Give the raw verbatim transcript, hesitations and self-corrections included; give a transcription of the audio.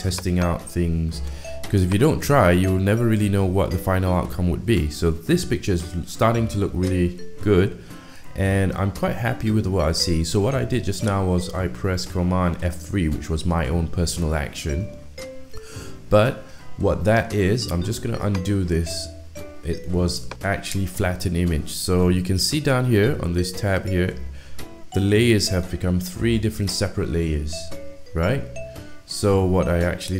testing out things, because if you don't try, you'll never really know what the final outcome would be. So this picture is starting to look really good, and I'm quite happy with what I see. So what I did just now was I pressed Command F three, which was my own personal action. But what that is, I'm just going to undo this. It was actually flattened image. So you can see down here on this tab here, the layers have become three different separate layers, right? So what I actually